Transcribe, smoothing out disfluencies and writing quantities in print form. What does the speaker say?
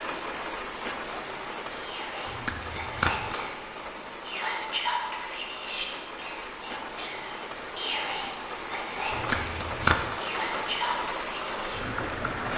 (no speech)